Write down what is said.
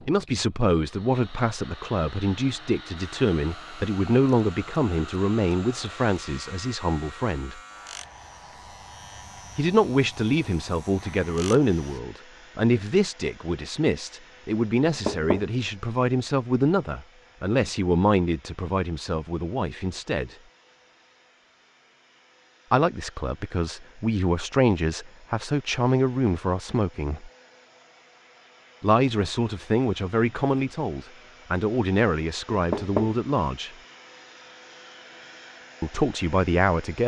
It must be supposed that what had passed at the club had induced Dick to determine that it would no longer become him to remain with Sir Francis as his humble friend. He did not wish to leave himself altogether alone in the world, and if this Dick were dismissed, it would be necessary that he should provide himself with another, unless he were minded to provide himself with a wife instead. I like this club because we who are strangers have so charming a room for our smoking. Lies are a sort of thing which are very commonly told, and are ordinarily ascribed to the world at large. We'll talk to you by the hour together.